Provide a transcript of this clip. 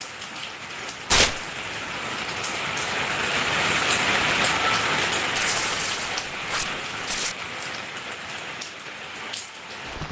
(no speech)